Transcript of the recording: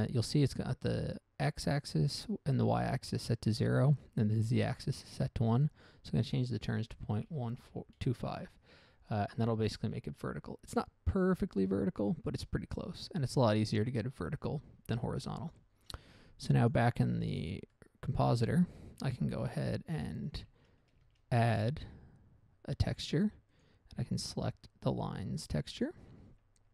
You'll see it's got the x-axis and the y-axis set to 0, and the z-axis is set to 1. So I'm going to change the turns to 0.125, and that'll basically make it vertical. It's not perfectly vertical, but it's pretty close, and it's a lot easier to get it vertical than horizontal. So now back in the compositor, I can go ahead and add a texture. I can select the lines texture,